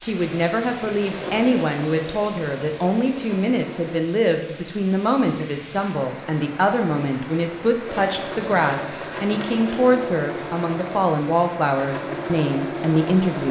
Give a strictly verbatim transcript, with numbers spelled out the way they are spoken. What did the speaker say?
She would never have believed anyone who had told her that only two minutes had been lived between the moment of his stumble and the other moment when his foot touched the grass and he came towards her among the fallen wallflowers. Name and the interview.